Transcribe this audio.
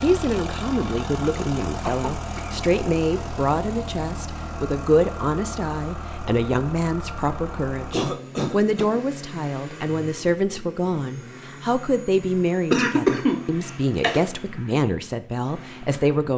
He's an uncommonly good-looking young fellow, straight-made, broad in the chest, with a good, honest eye, and a young man's proper courage. When the door was tiled, and when the servants were gone, how could they be married together? Being at Guestwick Manor, said Belle, as they were going.